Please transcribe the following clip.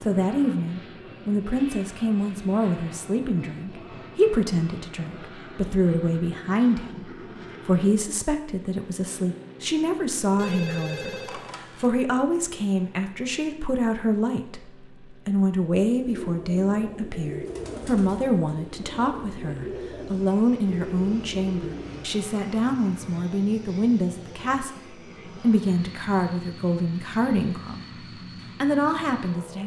So that evening, when the princess came once more with her sleeping drink, he pretended to drink, but threw it away behind him, for he suspected that it was asleep. She never saw him, however, for he always came after she had put out her light, and went away before daylight appeared. Her mother wanted to talk with her, alone in her own chamber. She sat down once more beneath the windows of the castle, and began to card with her golden carding comb. And then all happened as it had